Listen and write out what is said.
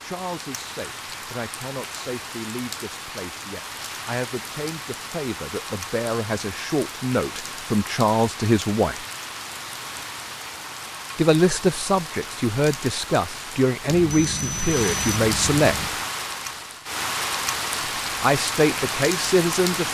Charles is safe, but I cannot safely leave this place yet. I have obtained the favour that the bearer has a short note from Charles to his wife. Give a list of subjects you heard discussed during any recent period you may select. I state the case, citizens of